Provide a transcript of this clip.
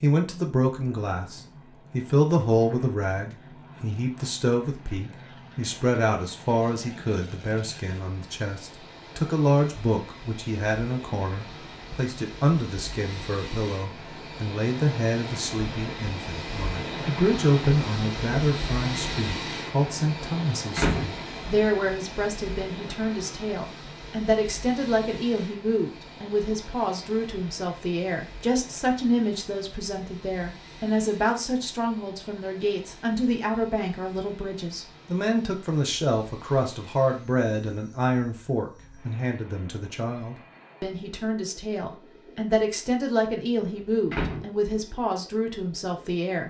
He went to the broken glass. He filled the hole with a rag. He heaped the stove with peat. He spread out as far as he could the bearskin on the chest, took a large book which he had in a corner, placed it under the skin for a pillow, and laid the head of the sleepy infant on it. The bridge opened on a rather fine street called St. Thomas's Street. There where his breast had been he turned his tail, and that extended like an eel he moved, and with his paws drew to himself the air. Just such an image those presented there, and as about such strongholds from their gates unto the outer bank are little bridges. The man took from the shelf a crust of hard bread and an iron fork, and handed them to the child. Then he turned his tail, and that extended like an eel he moved, and with his paws drew to himself the air.